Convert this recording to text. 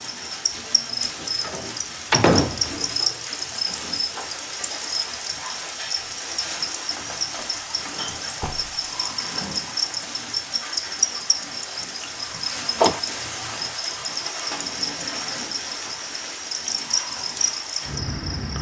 (no speech)